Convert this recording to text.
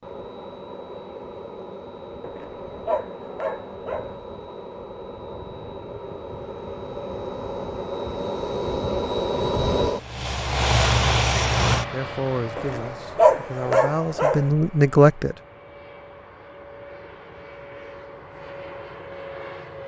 Therefore is goodness, because our vows have been neglected.